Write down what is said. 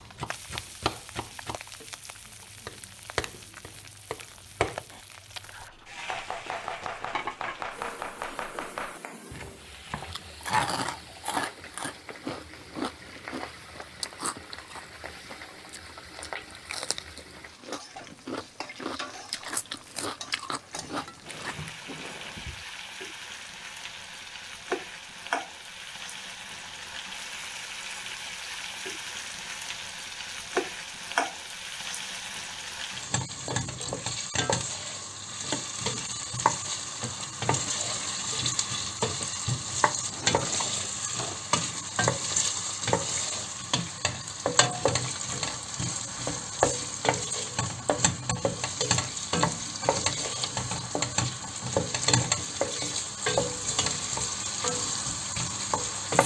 (no speech)